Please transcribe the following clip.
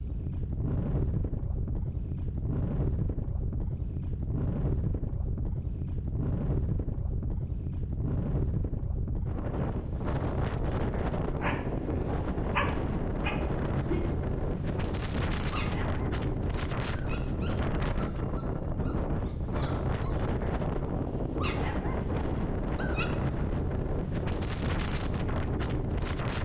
(no speech)